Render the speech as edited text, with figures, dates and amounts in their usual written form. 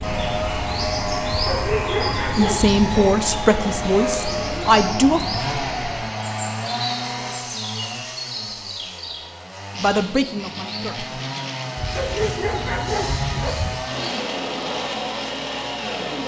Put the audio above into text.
In the same hoarse, breathless voice. "I do by the breaking of my girth."